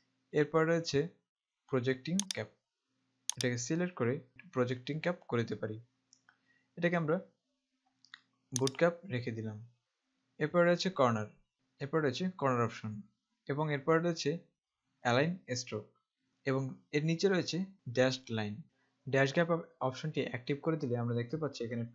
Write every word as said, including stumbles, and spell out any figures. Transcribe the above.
এরপর রয়েছে projecting cap, এটাকে সিলেক্ট করে প্রজেক্টিং ক্যাপ করে দিতে পারি। এটাকে আমরা বুট ক্যাপ রেখে দিলাম। এরপর রয়েছে কর্নার, এরপর রয়েছে কর্নার অপশন এবং এরপর রয়েছে অ্যালাইন স্ট্রোক এবং এর নিচে রয়েছে ড্যাশড লাইন। ড্যাশ গ্যাপ অপশনটি অ্যাক্টিভ করে দিলে আমরা দেখতে পাচ্ছি এখানে